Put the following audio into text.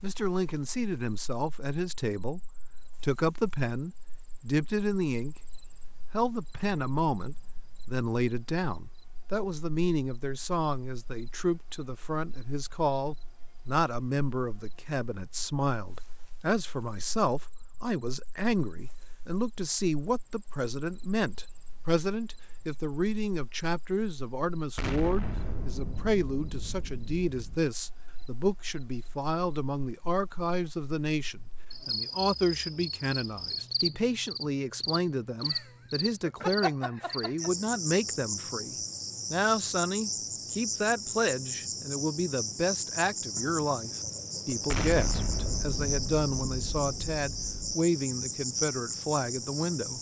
Mr. Lincoln seated himself at his table, took up the pen, dipped it in the ink, held the pen a moment, then laid it down. That was the meaning of their song as they trooped to the front at his call. Not a member of the cabinet smiled. As for myself, I was angry, and looked to see what the President meant. "President, if the reading of chapters of Artemus Ward is a prelude to such a deed as this, the book should be filed among the archives of the nation, and the author should be canonized." He patiently explained to them that his declaring them free would not make them free. "Now, Sonny, keep that pledge, and it will be the best act of your life." People gasped, as they had done when they saw Tad waving the Confederate flag at the window.